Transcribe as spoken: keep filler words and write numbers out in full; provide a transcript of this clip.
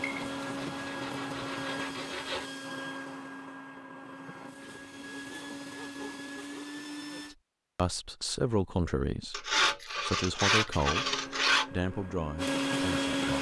Grasps several contraries, such as hot or cold, damp or dry,